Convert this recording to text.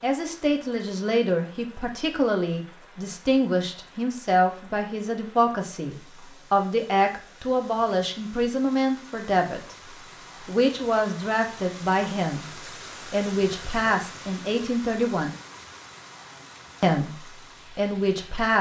As a state legislator, he particularly distinguished himself by his advocacy of the act to abolish imprisonment for debt, which was drafted by him, and which passed in 1831.